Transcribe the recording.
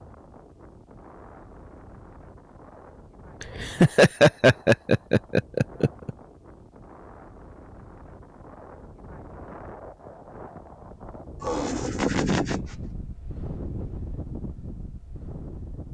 (no speech)